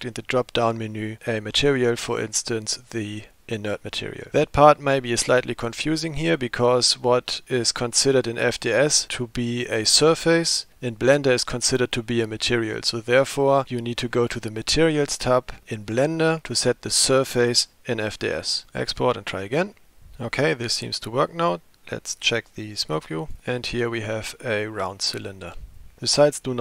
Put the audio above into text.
in the drop-down menu a material, for instance the inert material. That part may be slightly confusing here, because what is considered in FDS to be a surface in Blender is considered to be a material. So therefore you need to go to the Materials tab in Blender to set the surface in FDS. Export and try again. Okay, this seems to work now. Let's check the smoke view, and here we have a round cylinder. The sides do not